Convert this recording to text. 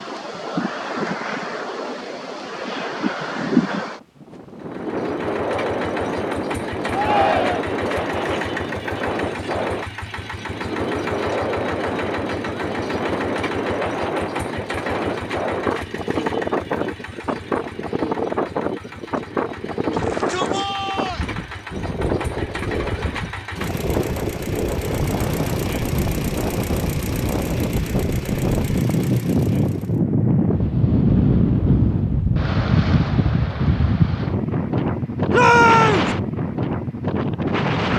(no speech)